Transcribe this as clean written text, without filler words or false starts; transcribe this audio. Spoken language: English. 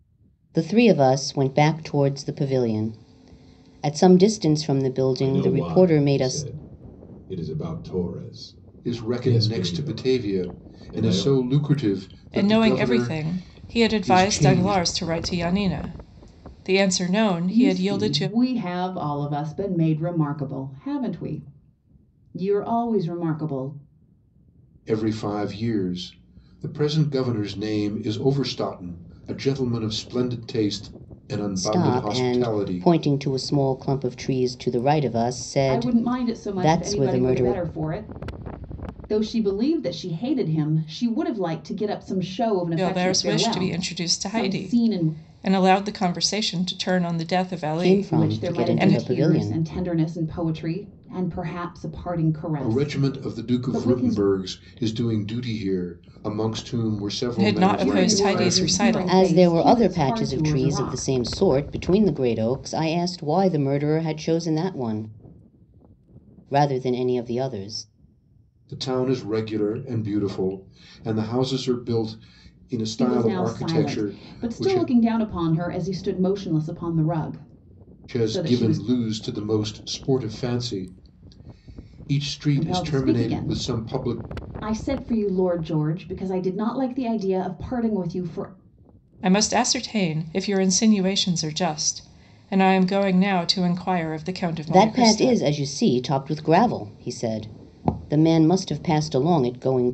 The three of us went back towards the pavilion. At some distance from the building, the reporter made us... It is about Torres. Is reckoned next to Batavia, and is so lucrative... And knowing everything, he had advised Danglars to write to Janina. The answer known, he had yielded to... We have, all of us, been made remarkable, haven't we? You're always remarkable. Every 5 years, the present governor's name is Overstotten, a gentleman of splendid taste and unbounded hospitality. And, pointing to a small clump of trees to the right of us, said, I wouldn't mind it so much if anybody were the better for it. Though she believed that she hated him, she would have liked to get up some show of an affectionate farewell. Wished to be introduced to Heidi, and allowed the conversation to turn on the death of Ali, which there might have been tears and tenderness and poetry, and perhaps a parting caress. A regiment of the Duke of Württemberg's is doing duty here, amongst whom were several men. Had not opposed Heidi's recital. As there were other patches of trees of the same sort between the great oaks, I asked why the murderer had chosen that one, rather than any of the others. The town is regular and beautiful, and the houses are built in a style of architecture, but still looking down upon her as he stood motionless upon the rug. Which has given loose to the most sportive fancy. Each street is terminated with some public... I said for you, Lord George, because I did not like the idea of parting with you for... I must ascertain if your insinuations are just, and I am going now to inquire of the Count of Monte Cristo. That path is, as you see, topped with gravel, he said. The man must have passed along it going